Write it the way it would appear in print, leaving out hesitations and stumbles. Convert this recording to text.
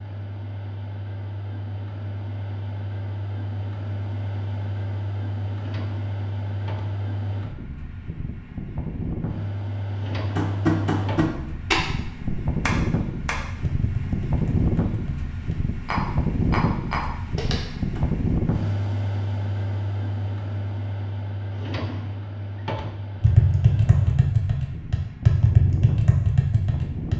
(no speech)